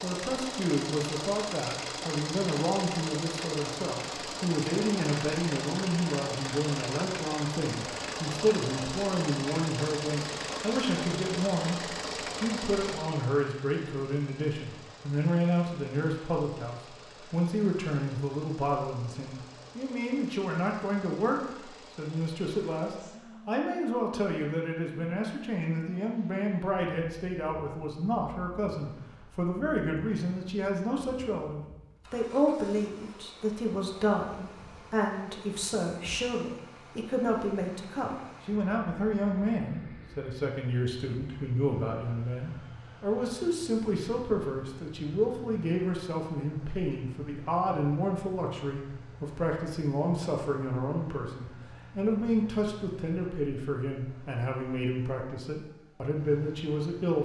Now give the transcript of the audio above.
So the first cube was the thought that, having done a wrong thing of this sort of stuff, he was aiding and abetting the woman he loved in doing a less wrong thing, instead of imploring and warning her against, I wish I could get warm. He put on her his greatcoat in addition, and then ran out to the nearest public house, whence he returned with a little bottle and saying, You mean that you are not going to work? Said the mistress at last. I may as well tell you that it has been ascertained that the young man Bride had stayed out with was not her cousin, for the very good reason that she has no such relative. They all believed that he was dying, and if so, surely he could not be made to come. She went out with her young man, said a second-year student who knew about young men, or was Sue simply so perverse that she willfully gave herself and him pain for the odd and mournful luxury of practicing long-suffering on her own person, and of being touched with tender pity for him and having made him practice it? What had been that she was ill